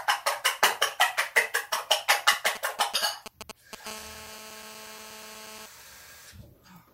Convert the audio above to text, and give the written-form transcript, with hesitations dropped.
(no speech)